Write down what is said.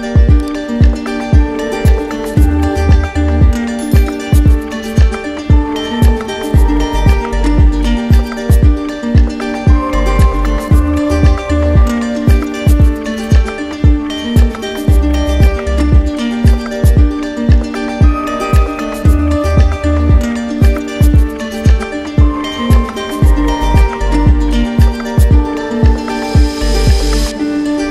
(no speech)